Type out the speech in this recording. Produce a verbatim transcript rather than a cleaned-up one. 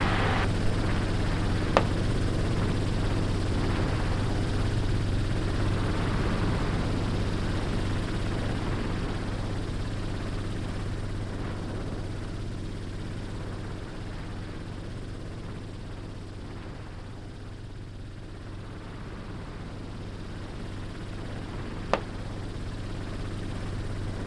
(no speech)